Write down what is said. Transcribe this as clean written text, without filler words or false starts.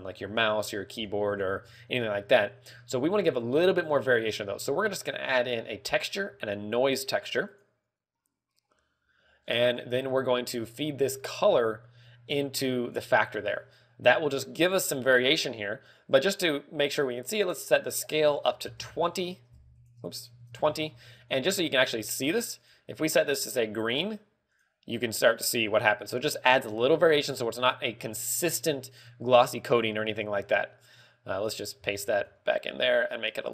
like your mouse, your keyboard, or anything like that. So we want to give a little bit more variation of those. So we're just going to add in a texture and a noise texture. And then we're going to feed this color into the factor there. That will just give us some variation here. But just to make sure we can see it, let's set the scale up to 20. Oops, 20. And just so you can actually see this, if we set this to say green, you can start to see what happens. So it just adds a little variation so it's not a consistent glossy coating or anything like that. Let's just paste that back in there and make it a